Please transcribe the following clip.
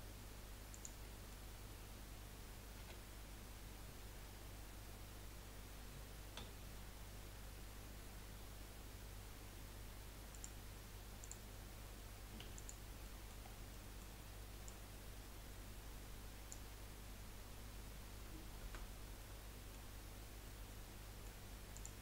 (no speech)